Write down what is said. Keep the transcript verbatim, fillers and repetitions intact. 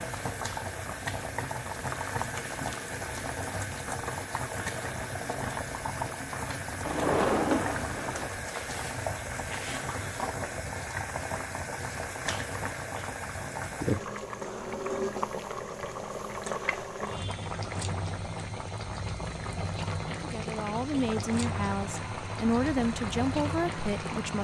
Together all the maids in your house and order them to jump over a pit which must